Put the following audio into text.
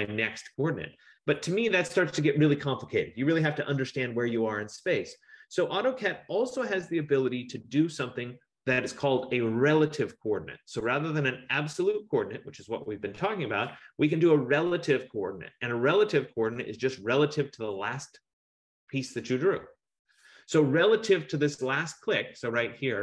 next coordinate. But to me, that starts to get really complicated. You really have to understand where you are in space. So AutoCAD also has the ability to do something that is called a relative coordinate. So rather than an absolute coordinate, which is what we've been talking about, we can do a relative coordinate. And a relative coordinate is just relative to the last piece that you drew. So relative to this last click, so right here,